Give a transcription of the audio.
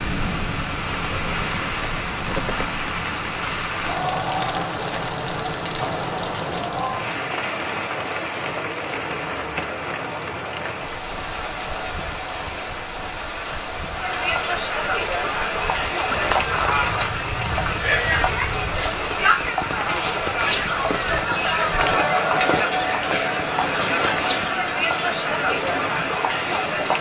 (no speech)